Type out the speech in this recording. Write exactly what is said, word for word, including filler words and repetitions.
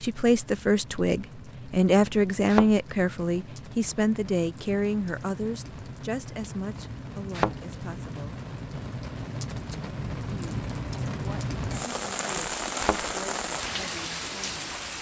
She placed the first twig, and after examining it carefully, he spent the day carrying her others just as much alike as possible. What